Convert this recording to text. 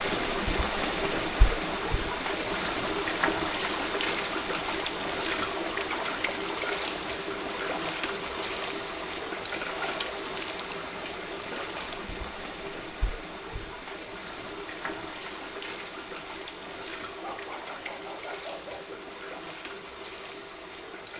(no speech)